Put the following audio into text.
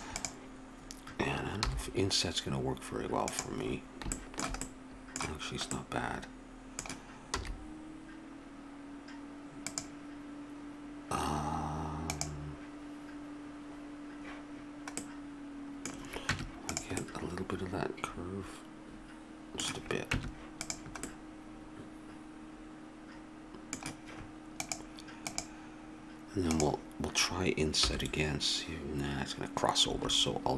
And I don't know if inset's going to work very well for me. Actually, it's not bad. I get a little bit of that curve, just a bit. And then we'll try inset again. See, nah, it's going to cross over, so I'll